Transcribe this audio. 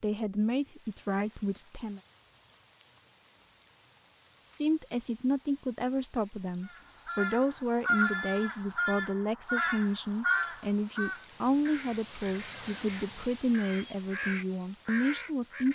they had made it right with Temet. Seemed as if nothing could ever stop them, for those were in the days before the Lexow Commission, and if you only had a pulse, you could do pretty nearly everything you want. The commission was